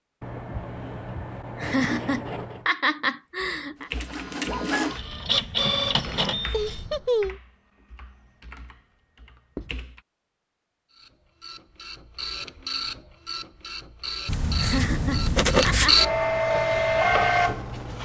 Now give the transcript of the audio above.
(no speech)